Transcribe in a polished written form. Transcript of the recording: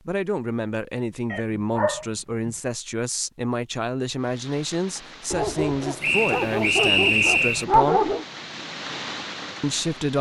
but I don't remember anything very monstrous or incestuous in my childish imaginations. Such things as void, I understand, they stress upon. And shifted